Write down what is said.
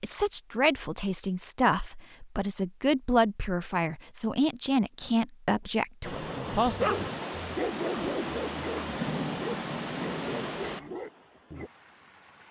It's such dreadful tasting stuff, but it's a good blood purifier, so Aunt Janet can't object. Possibly.